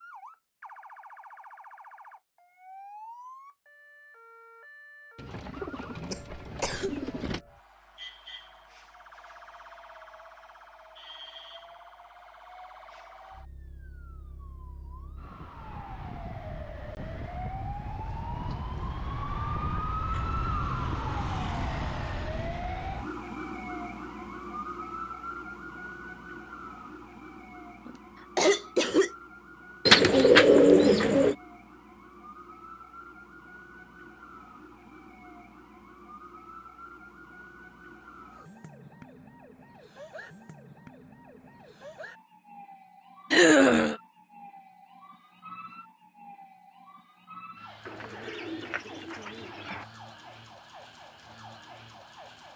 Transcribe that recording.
(no speech)